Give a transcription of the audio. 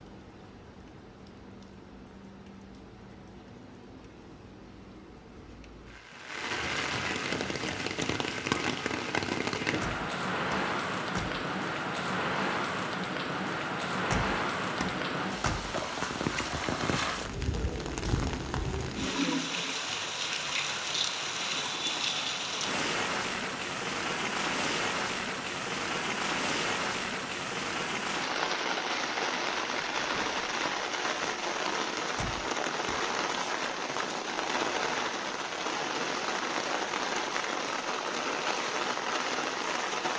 (no speech)